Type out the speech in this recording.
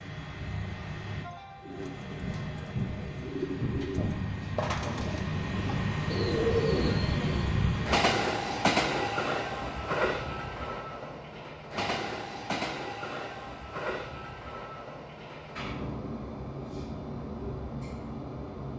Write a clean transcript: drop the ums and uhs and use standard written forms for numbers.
(no speech)